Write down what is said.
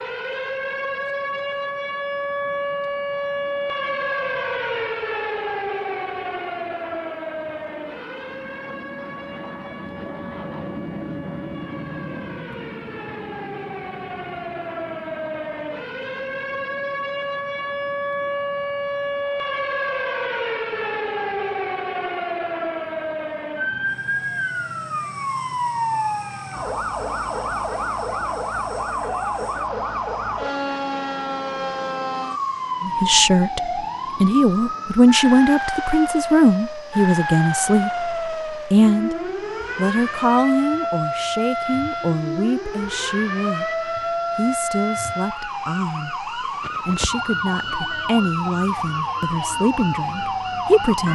His shirt, and he awoke. But when she went up to the prince's room, he was again asleep. And let her call him or shake him or weep as she would, he still slept on, and she could not put any life in. With her sleeping drink, he pretended